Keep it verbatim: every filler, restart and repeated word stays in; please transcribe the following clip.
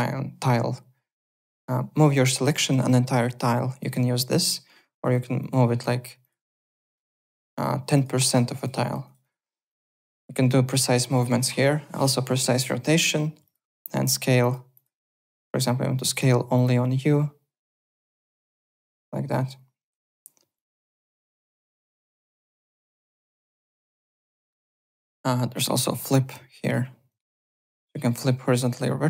tile. Uh, move your selection an entire tile. You can use this, or you can move it like ten percent uh, of a tile. You can do precise movements here, also precise rotation and scale. For example, I want to scale only on U, like that. Uh, there's also flip here. You can flip horizontally or vertically.